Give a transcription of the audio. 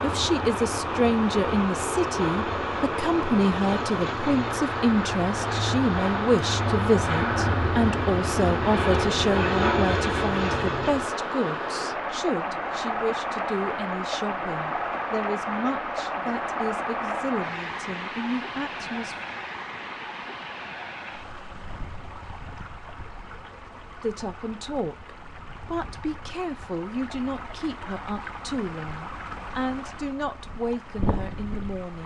If she is a stranger in the city, accompany her to the points of interest she may wish to visit, and also offer to show her where to find the best goods, should she wish to do any shopping. There is much that is exhilarating in the atmosphere sit up and talk, but be careful you do not keep her up too long, and do not waken her in the morning.